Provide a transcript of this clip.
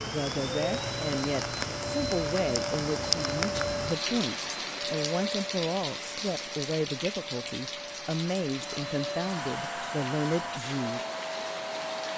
The direct and yet simple way in which he reached the point and once and for all swept away the difficulty amazed and confounded the learned Jews.